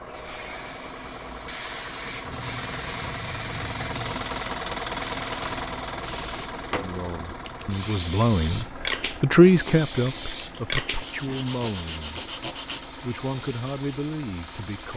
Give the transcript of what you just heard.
The wind was blowing. The trees kept up a perpetual moan, which one could hardly believe to be